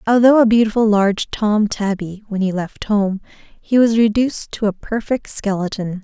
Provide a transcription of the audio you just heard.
Although a beautiful large Tom Tabby when he left home, he was reduced to a perfect skeleton.